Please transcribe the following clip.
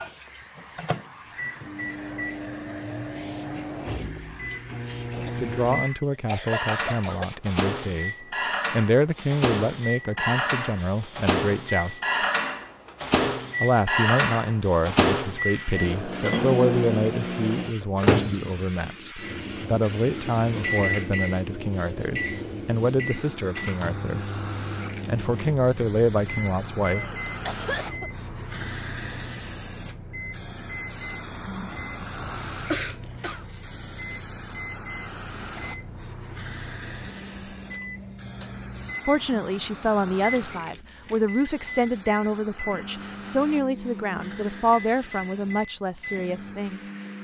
To draw unto a castle called Camelot in those days, and there the king would let make a council general and a great jousts. Alas, he might not endure, the which was great pity, that so worthy a knight as he was one to be overmatched, that of late time afore had been a knight of King Arthur's, and wedded the sister of King Arthur. And for King Arthur lay by King Lot's wife, Fortunately, she fell on the other side, where the roof extended down over the porch, so nearly to the ground that a fall therefrom was a much less serious thing.